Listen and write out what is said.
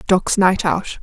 Doc's night out.